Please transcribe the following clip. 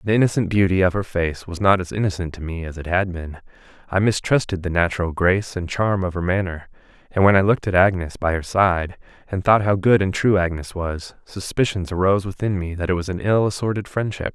The innocent beauty of her face was not as innocent to me as it had been. I mistrusted the natural grace and charm of her manner, and when I looked at Agnes by her side, and thought how good and true Agnes was, suspicions arose within me that it was an ill-assorted friendship.